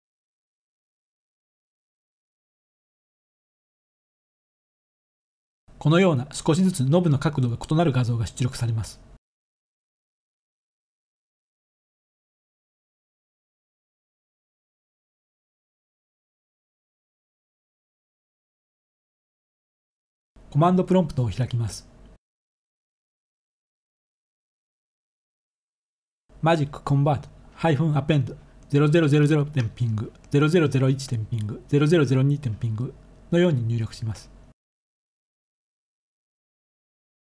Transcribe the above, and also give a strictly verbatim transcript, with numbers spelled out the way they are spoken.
このような少しずつノブの角度が異なる画像が出力されます。コマンドプロンプトを開きます。マジックコンバート -append ゼロゼロゼロゼロ 点ピング ゼロゼロゼロいち 点ピング ゼロゼロゼロに 点ピングのように入力します。